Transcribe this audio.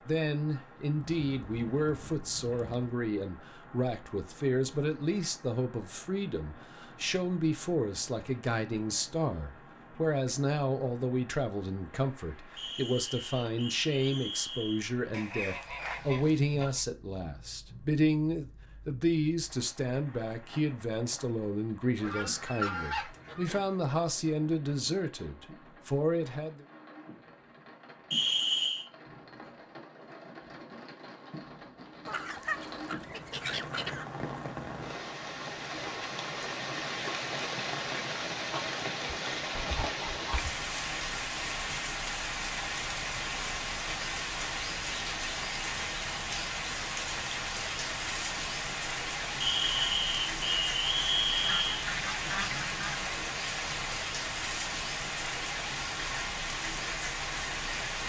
Then, indeed, we were footsore, hungry, and racked with fears, but at least the hope of freedom shone before us like a guiding star. Whereas now, although we traveled in comfort, it was to find shame, exposure, and death awaiting us at last. Bidding these to stand back, he advanced alone and greeted us kindly. We found the hacienda deserted, for it had...